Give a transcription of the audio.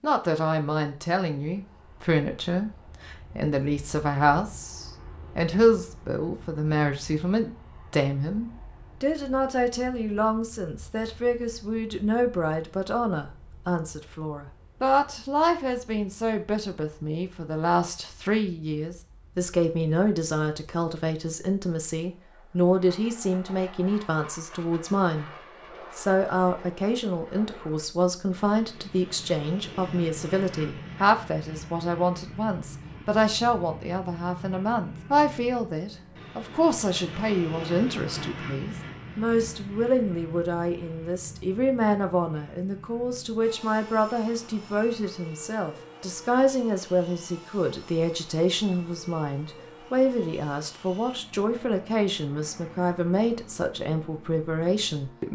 Not that I mind telling you. Furniture, and the lease of a house, and his bill for the marriage settlement, damn him." "Did not I tell you long since that Fergus wooed no bride but honour?" answered Flora. "But life has been so bitter with me for the last 3 years." This gave me no desire to cultivate his intimacy, nor did he seem to make any advances towards mine, so our occasional intercourse was confined to the exchange of mere civility. "Half that is what I want at once, but I shall want the other half in a month. I feel that. Of course I should pay you what interest you please." "Most willingly would I enlist every man of honour in the cause to which my brother has devoted himself." Disguising as well as he could the agitation of his mind, Waverley asked for what joyful occasion Miss Mac Ivor made such ample preparation.